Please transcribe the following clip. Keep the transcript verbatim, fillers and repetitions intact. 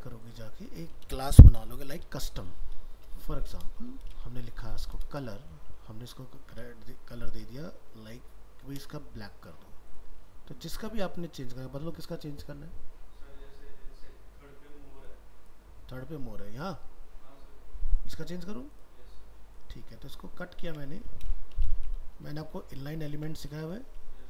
करोगे जाके एक क्लास बना लोगे लाइक कस्टम। फॉर एग्जांपल हमने लिखा है इसको कलर, हमने इसको कलर दे दिया लाइक वो इसका ब्लैक कर दो। तो जिसका भी आपने चेंज करना, बदलो किसका चेंज करना है? थर्ड पे मोर है यहाँ, इसका चेंज करूँ? ठीक है, तो इसको कट किया मैंने। मैंने आपको इनलाइन एलिमेंट सिखाया हुआ है,